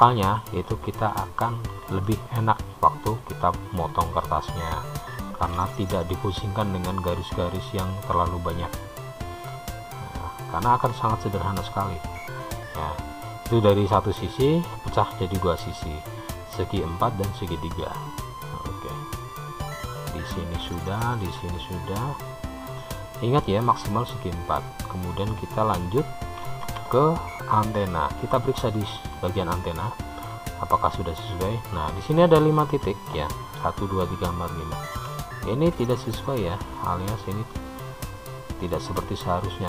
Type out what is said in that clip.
Apanya? Yaitu kita akan lebih enak waktu kita motong kertasnya, karena tidak dipusingkan dengan garis-garis yang terlalu banyak. Karena akan sangat sederhana sekali ya. Itu dari satu sisi pecah jadi dua sisi, segi 4 dan segi 3. Oke, di sini sudah, di sini sudah. Ingat ya, maksimal segi 4. Kemudian kita lanjut ke antena. Kita periksa di bagian antena apakah sudah sesuai. Nah, di sini ada 5 titik ya, 1 2 3 4 5. Ini tidak sesuai ya, alias ini tidak seperti seharusnya.